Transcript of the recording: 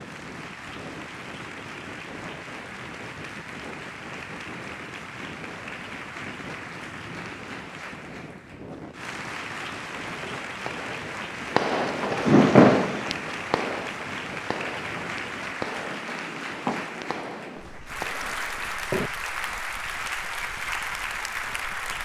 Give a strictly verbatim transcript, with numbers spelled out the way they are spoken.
(no speech)